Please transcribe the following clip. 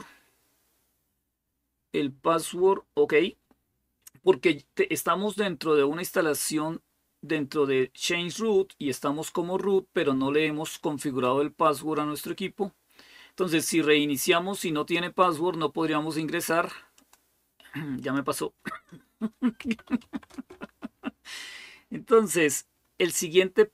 el password, ok, porque estamos dentro de una instalación dentro de change root y estamos como root, pero no le hemos configurado el password a nuestro equipo. Entonces si reiniciamos y no tiene password no podríamos ingresar. Ya me pasó. Entonces el siguiente